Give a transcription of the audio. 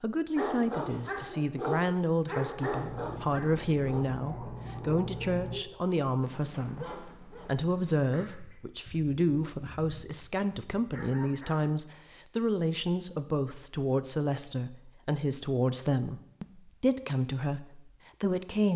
A goodly sight it is to see the grand old housekeeper, harder of hearing now, going to church on the arm of her son, and to observe, which few do, for the house is scant of company in these times, the relations of both towards Sir Leicester and his towards them, did come to her, though it came